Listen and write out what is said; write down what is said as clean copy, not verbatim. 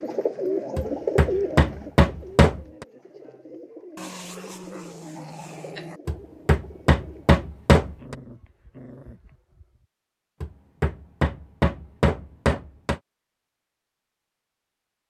(no speech)